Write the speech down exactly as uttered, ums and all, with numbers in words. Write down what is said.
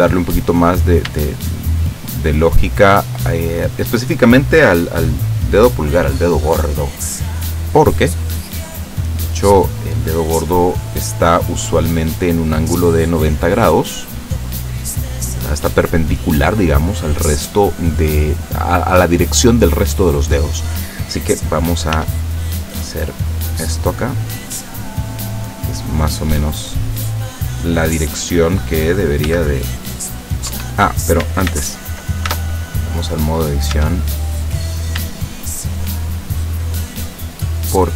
darle un poquito más de, de, de lógica eh, específicamente al, al dedo pulgar, al dedo gordo, porque de hecho el dedo gordo está usualmente en un ángulo de noventa grados, está perpendicular, digamos, al resto de a, a la dirección del resto de los dedos. Así que vamos a hacer esto acá, es más o menos la dirección que debería de... Ah, pero antes vamos al modo de edición,